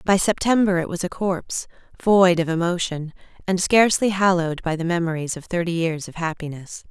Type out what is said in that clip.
By September it was a corpse, void of emotion, and scarcely hallowed by the memories of 30 years of happiness.